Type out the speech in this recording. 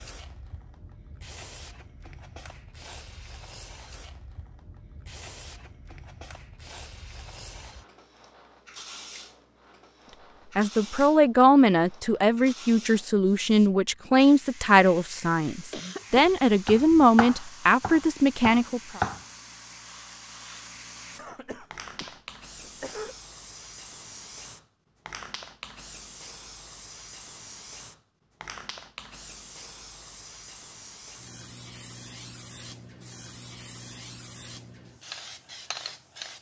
as the prolegomena to every future solution which claims the title of science. Then, at a given moment, after this mechanical process,